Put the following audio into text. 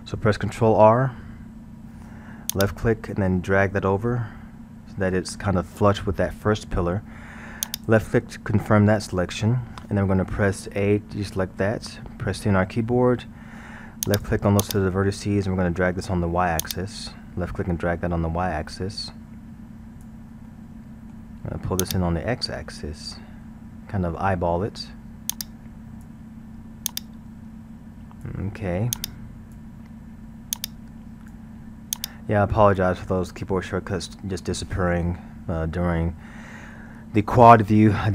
So press Control R, left click, and then drag that over so that it's kind of flush with that first pillar. Left click to confirm that selection, and then we're going to press A to select that. Press C on our keyboard, left click on those to the vertices, and we're going to drag this on the Y-axis. Left click and drag that on the Y-axis. I'm going to pull this in on the X-axis, kind of eyeball it. Okay. Yeah, I apologize for those keyboard shortcuts just disappearing during the quad view.